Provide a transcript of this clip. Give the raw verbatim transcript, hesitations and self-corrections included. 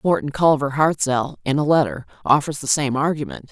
Horton Culver Hartzell, in a letter, offers the same argument.